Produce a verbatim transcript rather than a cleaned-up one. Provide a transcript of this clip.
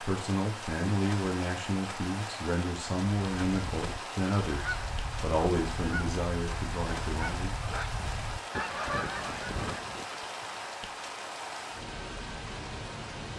Personal, family, or national feuds render some more inimical than others, but always from a desire to drive the wrong.